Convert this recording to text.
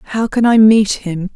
How can I meet him?